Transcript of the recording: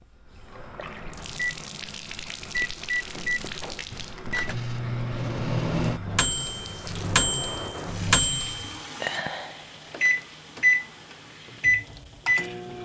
(no speech)